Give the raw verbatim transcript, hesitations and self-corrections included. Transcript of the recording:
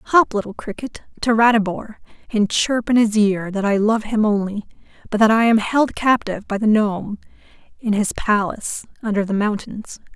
Hop, little cricket, to Ratibor, and chirp in his ear that I love him only, but that I am held captive by the gnome in his palace under the mountains.